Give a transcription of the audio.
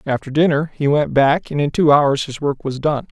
After dinner, he went back, and in 2 hours his work was done.